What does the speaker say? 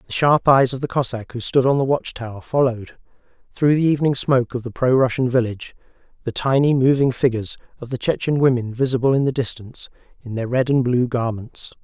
The sharp eyes of the Cossack who stood on the watchtower followed, through the evening smoke of the pro-Russian village, the tiny moving figures of the Chechen women visible in the distance in their red and blue garments.